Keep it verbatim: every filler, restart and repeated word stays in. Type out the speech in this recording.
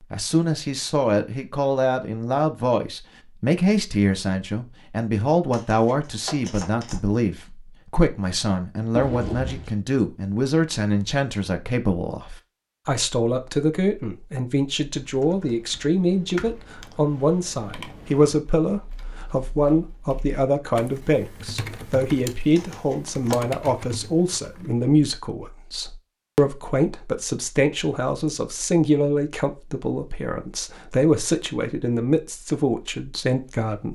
As soon as he saw it, he called out in loud voice, "Make haste here, Sancho, and behold what thou art to see but not to believe. Quick, my son, and learn what magic can do, and wizards and enchanters are capable of." I stole up to the curtain, and ventured to draw the extreme edge of it on one side. He was a pillar of one of the other kind of banks, though he appeared to hold some minor office also in the musical ones. Of quaint but substantial houses of singularly comfortable appearance, they were situated in the midst of orchards and gardens,